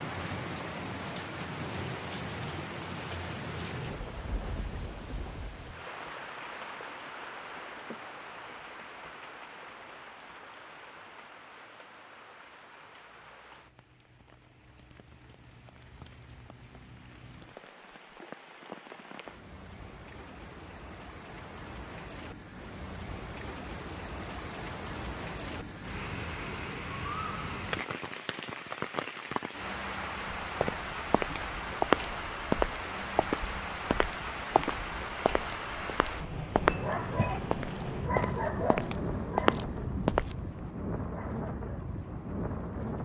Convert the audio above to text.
(no speech)